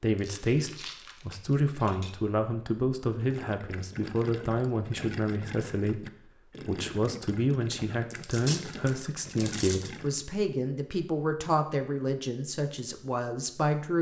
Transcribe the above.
David's taste was too refined to allow him to boast of his happiness before the time when he should marry Cecily, which was to be when she had turned her 16th year. Was pagan. The people were taught their religion, such as it was, by Druids.